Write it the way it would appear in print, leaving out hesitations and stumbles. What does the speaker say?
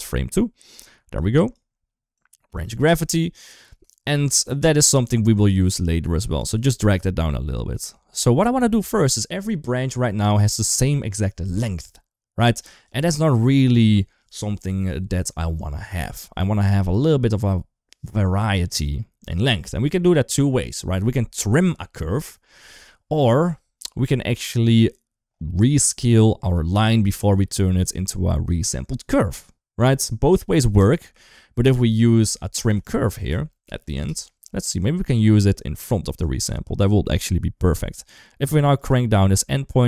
That's frame 2. There we go. Branch gravity. And that is something we will use later as well. So just drag that down a little bit. So what I want to do first is every branch right now has the same exact length, right? And that's not really something that I want to have. I want to have a little bit of a variety in length. And we can do that 2 ways, right? We can trim a curve, or we can actually rescale our line before we turn it into a resampled curve, right? Both ways work, but if we use a trim curve here at the end, let's see, maybe we can use it in front of the resample. That will actually be perfect. If we now crank down this endpoint,